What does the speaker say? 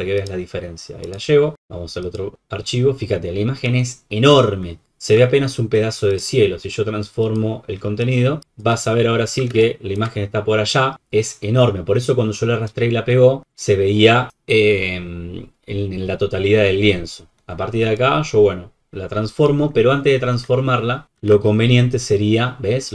que veas la diferencia. Ahí la llevo. Vamos al otro archivo. Fíjate, la imagen es enorme. Se ve apenas un pedazo de cielo. Si yo transformo el contenido, vas a ver ahora sí que la imagen está por allá. Es enorme. Por eso cuando yo la arrastré y la pegó, se veía en la totalidad del lienzo. A partir de acá, yo, bueno, la transformo. Pero antes de transformarla, lo conveniente sería, ¿ves?